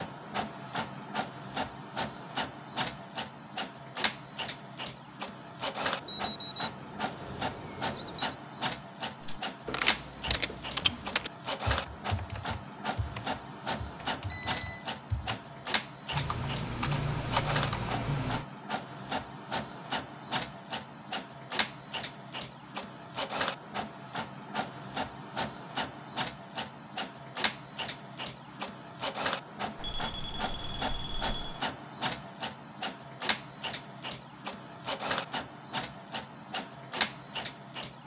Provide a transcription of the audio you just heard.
(no speech)